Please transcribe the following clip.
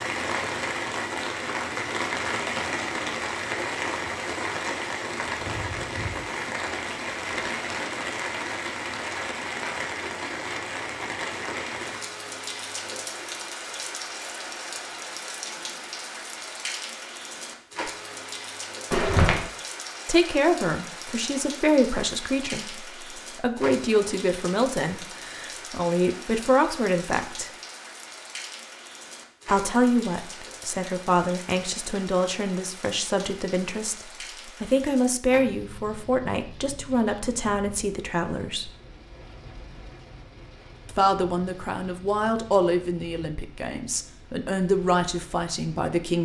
Take care of her, for she is a very precious creature. A great deal too good for Milton. Only fit for Oxford, in fact. I'll tell you what, said her father, anxious to indulge her in this fresh subject of interest. I think I must spare you for a fortnight just to run up to town and see the travellers. Father won the crown of Wild Olive in the Olympic Games and earned the right of fighting by the King